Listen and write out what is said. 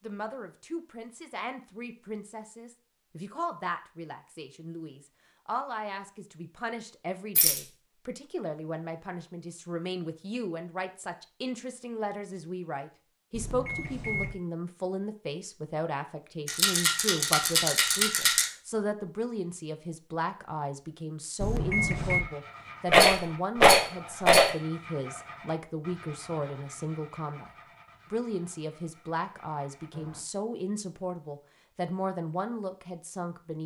the mother of 2 princes and 3 princesses. If you call that relaxation, Louise, all I ask is to be punished every day, particularly when my punishment is to remain with you and write such interesting letters as we write. He spoke to people looking them full in the face without affectation, it is true, but without scruple, so that the brilliancy of his black eyes became so insupportable that more than one look had sunk beneath his, like the weaker sword in a single combat. Brilliancy of his black eyes became so insupportable that more than one look had sunk beneath